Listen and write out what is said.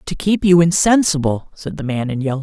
"To keep you insensible," said the man in yellow.